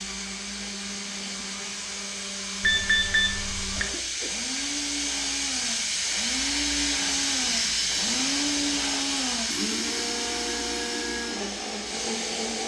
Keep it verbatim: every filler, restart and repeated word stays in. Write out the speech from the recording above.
(no speech)